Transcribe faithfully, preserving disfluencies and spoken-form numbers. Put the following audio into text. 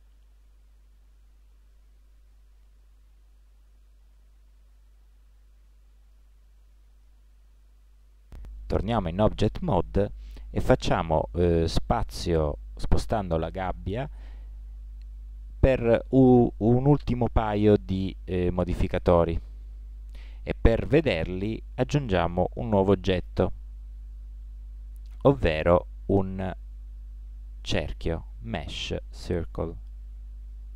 Torniamo in Object Mode e facciamo eh, spazio spostando la gabbia per un ultimo paio di eh, modificatori e per vederli aggiungiamo un nuovo oggetto, ovvero un cerchio, Mesh Circle.